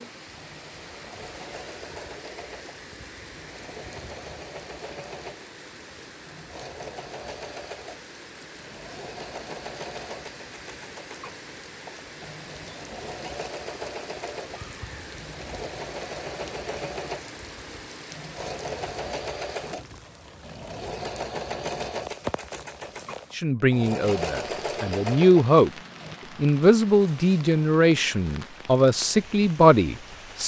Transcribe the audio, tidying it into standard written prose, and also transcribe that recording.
Bringing odor and a new hope, invisible degeneration of a sickly body